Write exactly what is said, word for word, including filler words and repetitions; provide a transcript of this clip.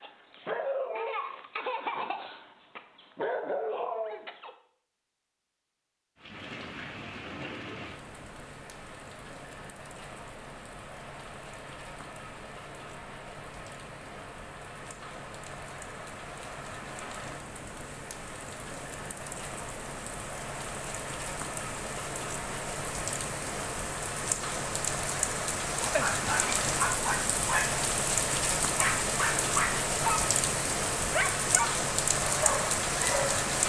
(no speech)